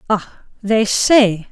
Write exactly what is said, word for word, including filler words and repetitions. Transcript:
Ah, they say